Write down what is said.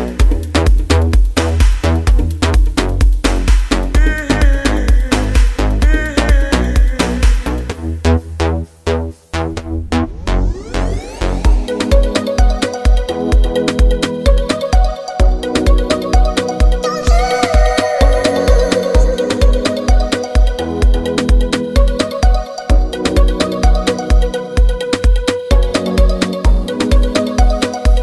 (no speech)